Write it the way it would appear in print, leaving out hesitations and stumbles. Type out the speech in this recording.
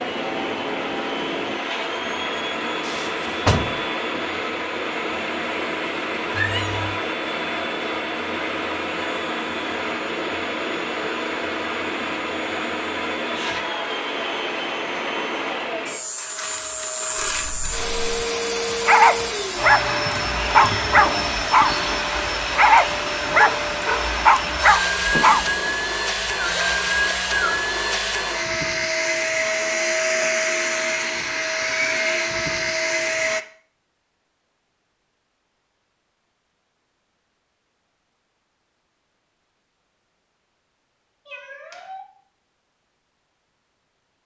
(no speech)